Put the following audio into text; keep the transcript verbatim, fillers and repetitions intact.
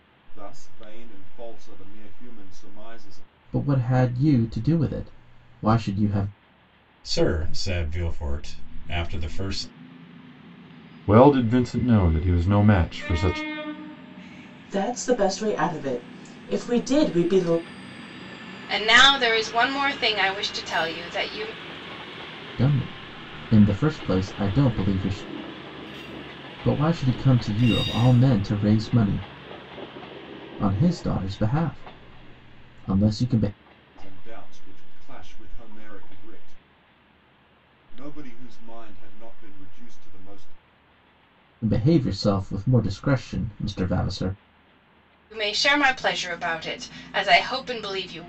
Thus, vain and false are the mere human surmises. But what had you to do with it? Why should you have... Sir, said Villefort, after the first... Well did Vincent know that he was no match for such... That's the best way out of it. If we did, we'd be the... And now there is one more thing I wish to tell you, that you... Done it. In the first place, I don't believe you should... But why should he come to you, of all men, to raise money? On his daughter's behalf? Unless you can be... And doubts which clash with Homeric writ. Nobody whose mind had not been reduced to the most... Behave yourself with more discretion, Mister Vavasor. You may share my pleasure about it, as I hope and believe you.